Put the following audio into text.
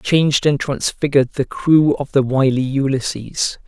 changed and transfigured the crew of the wily Ulysses.